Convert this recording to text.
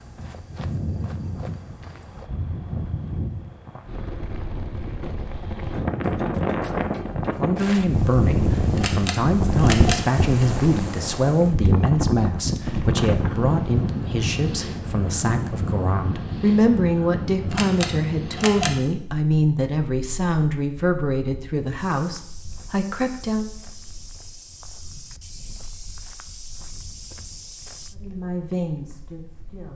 Thundering and burning, and from time to time dispatching his booty to swell the immense mass which he had brought in his ships from the sack of Guerande. Remembering what Dick Parmiter had told me, I mean that every sound reverberated through the house, I crept down my veins stood still.